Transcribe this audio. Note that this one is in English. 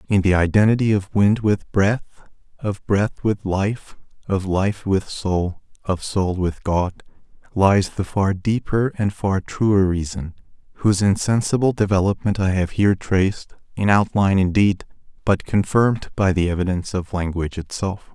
in the identity of wind with breath, of breath with life, of life with soul, of soul with God, lies the far deeper and far truer reason, whose insensible development I have here traced, in outline indeed, but confirmed by the evidence of language itself.